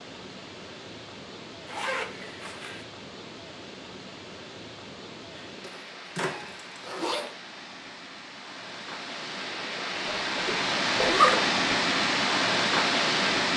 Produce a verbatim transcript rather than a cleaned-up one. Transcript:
(no speech)